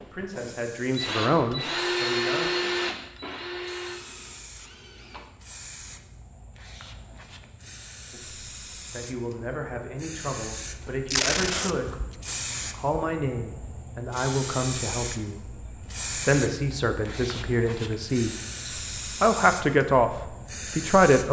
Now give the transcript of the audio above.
The princess had dreams of her own, but none. That you will never have any trouble, but if you ever should, call my name, and I will come to help you. Then the sea serpent disappeared into the sea. I'll have to get off. He tried it